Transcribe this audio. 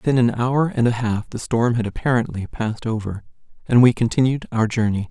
Within an hour and a half the storm had apparently passed over, and we continued our journey.